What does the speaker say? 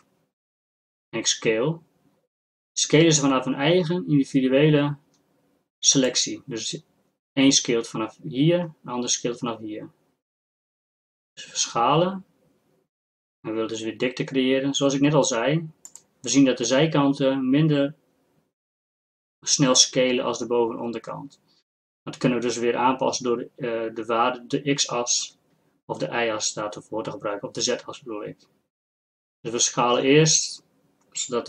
en scale. Scalen ze vanaf een eigen individuele selectie. Dus één scaleert vanaf hier, de ander scaleert vanaf hier. Dus verschalen. En we willen dus weer dikte creëren. Zoals ik net al zei, we zien dat de zijkanten minder snel scalen als de boven- en onderkant. Dat kunnen we dus weer aanpassen door de waarde, de x-as of de y-as daarvoor te gebruiken, of de z-as bedoel ik. Dus we schalen eerst, zodat